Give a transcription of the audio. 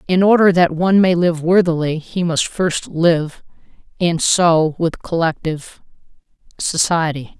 In order that one may live worthily, he must first live, and so with collective society.